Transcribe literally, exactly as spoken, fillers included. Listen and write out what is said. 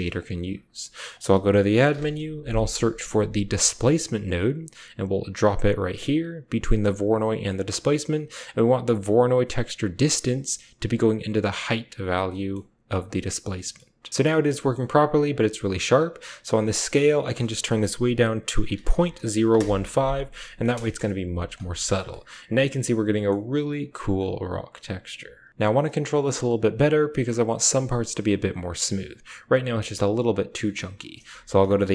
creator can use. So I'll go to the add menu and I'll search for the displacement node, and we'll drop it right here between the Voronoi and the displacement. And we want the Voronoi texture distance to be going into the height value of the displacement. So now it is working properly, but it's really sharp. So on this scale, I can just turn this way down to a zero point zero one five, and that way it's going to be much more subtle. And now you can see we're getting a really cool rock texture. Now I want to control this a little bit better because I want some parts to be a bit more smooth. Right now it's just a little bit too chunky. So I'll go to the